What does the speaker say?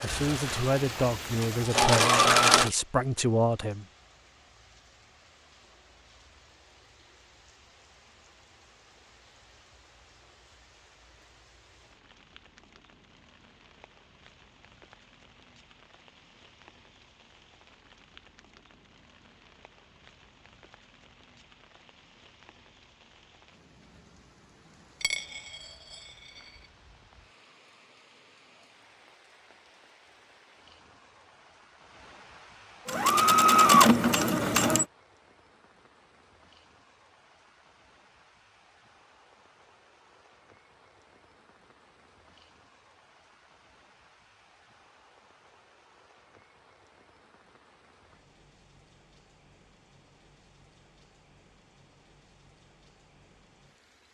As soon as the two-headed dog knew of his approach, he sprang toward him.